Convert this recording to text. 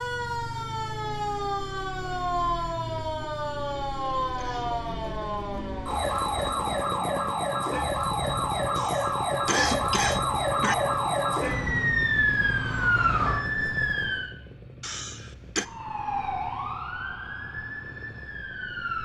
(no speech)